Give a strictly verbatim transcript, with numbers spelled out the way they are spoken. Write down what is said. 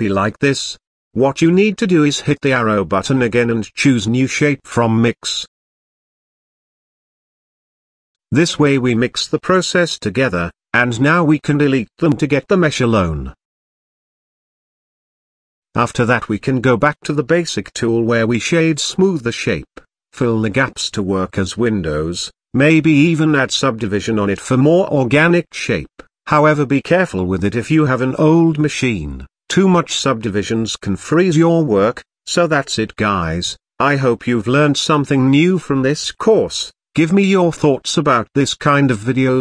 be like this. What you need to do is hit the arrow button again and choose New Shape from Mix. This way we mix the process together, and now we can delete them to get the mesh alone. After that we can go back to the basic tool where we shade smooth the shape, fill the gaps to work as windows, maybe even add subdivision on it for more organic shape. However, be careful with it if you have an old machine. Too much subdivisions can freeze your work. So that's it guys, I hope you've learned something new from this course. Give me your thoughts about this kind of video.